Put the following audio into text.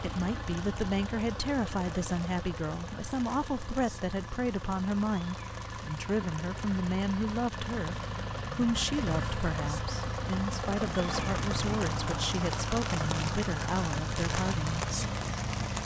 It might be that the banker had terrified this unhappy girl by some awful threat that had preyed upon her mind, and driven her from the man who loved her, whom she loved perhaps, in spite of those heartless words which she had spoken in the bitter hour of their parting.